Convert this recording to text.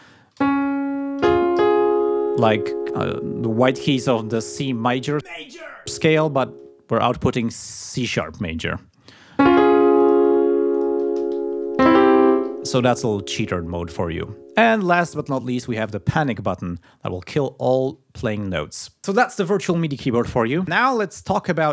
like the white keys of the C major scale, but we're outputting C sharp major. So that's a little cheater mode for you. And last but not least, we have the panic button that will kill all playing notes. So that's the virtual MIDI keyboard for you. Now let's talk about